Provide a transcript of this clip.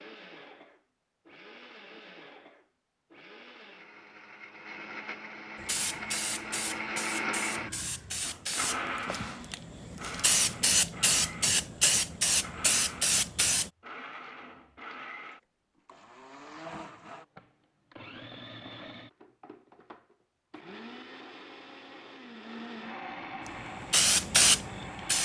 (no speech)